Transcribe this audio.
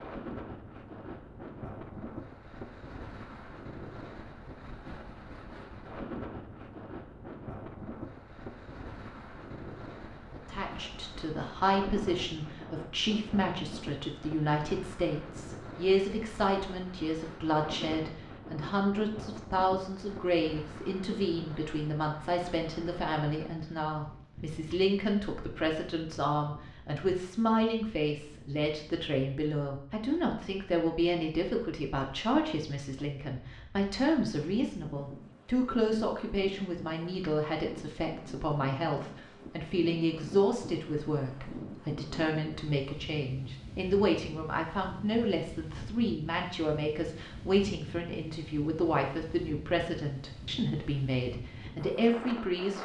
Attached to the high position of Chief Magistrate of the United States, years of excitement, years of bloodshed, and hundreds of thousands of graves intervene between the months I spent in the family and now. Mrs. Lincoln took the President's arm and with smiling face led the train below. "I do not think there will be any difficulty about charges, Mrs. Lincoln. My terms are reasonable." Too close occupation with my needle had its effects upon my health, and feeling exhausted with work, I determined to make a change. In the waiting room I found no less than 3 mantua makers waiting for an interview with the wife of the new president. Had been made, and every breeze